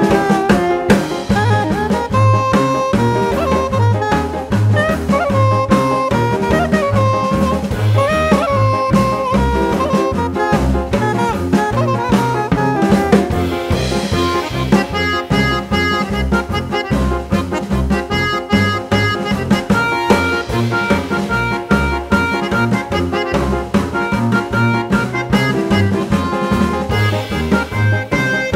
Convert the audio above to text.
(no speech)